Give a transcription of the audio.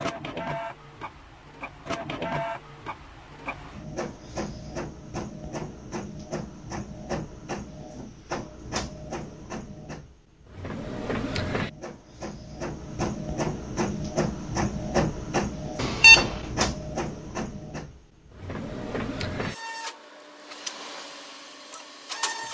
(no speech)